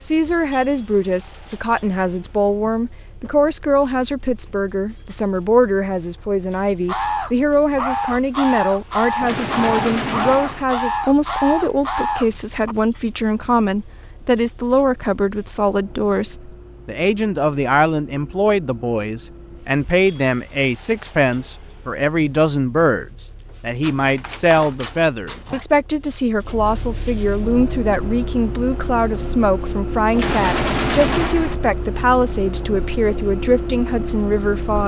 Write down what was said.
Caesar had his Brutus, the cotton has its bollworm, the chorus girl has her Pittsburgher, the summer boarder has his poison ivy, the hero has his Carnegie medal, art has its Morgan, the rose has it. Almost all the old bookcases had one feature in common, that is the lower cupboard with solid doors. The agent of the island employed the boys and paid them a 6 for every dozen birds, that he might sell the feathers. We expected to see her colossal figure loom through that reeking blue cloud of smoke from frying fat, just as you expect the Palisades to appear through a drifting Hudson River fog.